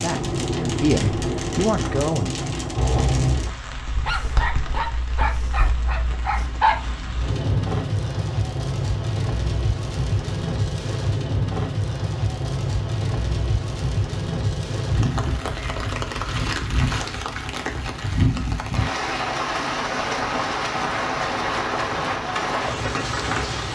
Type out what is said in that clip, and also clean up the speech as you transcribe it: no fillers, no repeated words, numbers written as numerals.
That and fear. You aren't going.